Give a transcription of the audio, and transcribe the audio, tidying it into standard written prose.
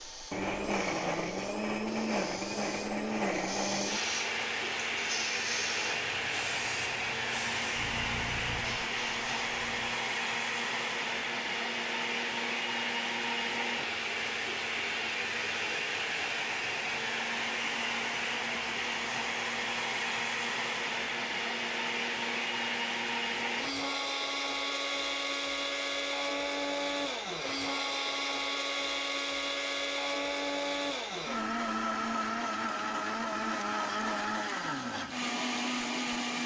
(no speech)